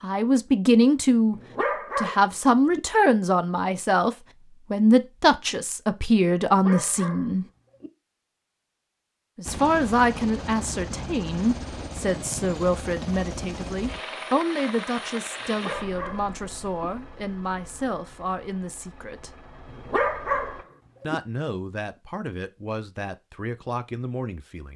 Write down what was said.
I was beginning to have some returns on myself when the Duchess appeared on the scene. As far as I can ascertain, said Sir Wilfrid meditatively, only the Duchess Delafield Montresor and myself are in the secret. Not know that part of it was that 3 o'clock in the morning feeling.